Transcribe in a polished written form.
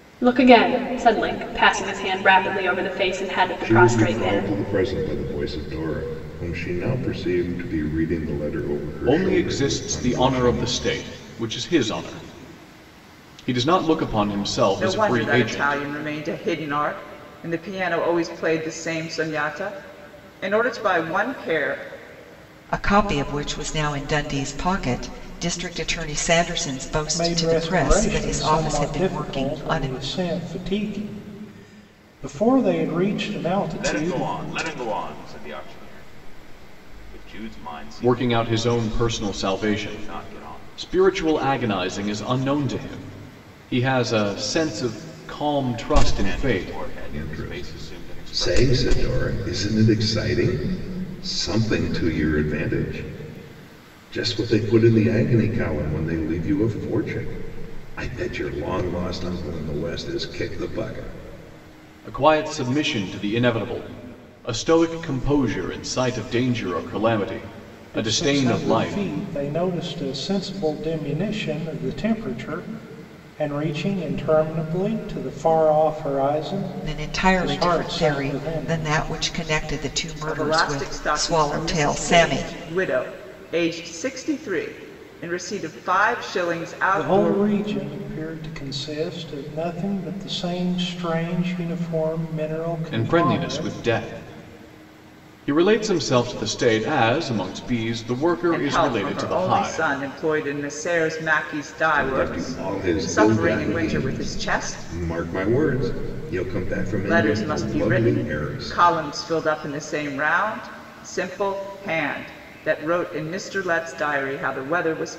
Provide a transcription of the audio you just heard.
"Look again," said Link, passing his hand rapidly over the face and head of the prostrate man. She was recalled to the present by the voice of Dora, whom she now perceived to be reading the letter over her shoulder. Only exists the honor of the state, which is his honor. He does not look upon himself as a free agent. No wonder that Italian remained a hidden art, and the piano always played the same sonata. In order to buy one pair, a copy of which was now in Dundee's pocket, District Attorney Sanderson's boasted to the press that his office had been working on the ascent fatiguing. Before they had reached an altitude... Let it go on, said the auctioneer. With Jude's mind... Working out his own personal salvation. Spiritual agonizing is unknown to him. He has a sense of calm trust in fate. Say, said Dora, isn't it exciting? Something to your advantage. Just what they put in the agony column when they leave you a fortune. I bet your long-lost uncle in the West has kicked the bucket. A quiet submission to the inevitable. A stoic composure in sight of danger or calamity. A disdain of life. They noticed a sensible diminution of the temperature, and reaching interminably to the far-off horizon, an entirely different theory than that which connected the two murderers with Swallowtail Sammy. Widow, aged 63, in receipt of 5 shillings outdoor... The whole region appeared to consist of nothing but the same strange uniform mineral and friendliness with death. He relates himself to the state as, amongst bees, the worker is related to the hive. Only son employed in Messrs. Mackey's dye works, suffering in winter with his chest. Mark my words, he'll come back from India. Letters must be written, columns filled up in the same round, simple hand that wrote in Mr. Lett's diary how the weather was